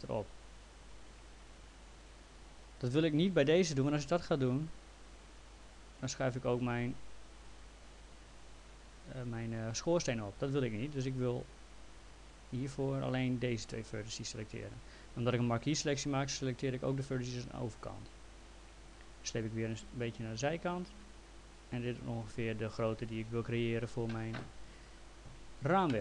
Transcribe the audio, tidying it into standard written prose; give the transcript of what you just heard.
erop. Dat wil ik niet bij deze doen, want als ik dat ga doen, dan schuif ik ook mijn schoorsteen op. Dat wil ik niet, dus ik wil hiervoor alleen deze 2 vertices selecteren. Omdat ik een marquee selectie maak, selecteer ik ook de vertices aan de overkant. Sleep ik weer een beetje naar de zijkant. En dit is ongeveer de grootte die ik wil creëren voor mijn raamwerk.